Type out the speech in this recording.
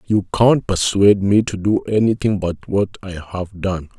You can't persuade me to do anything but what I have done.